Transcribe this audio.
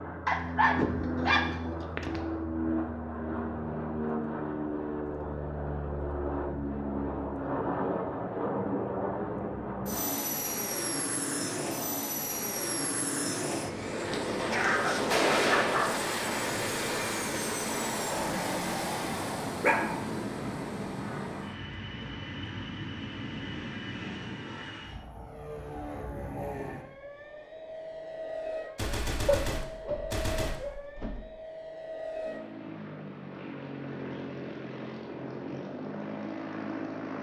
(no speech)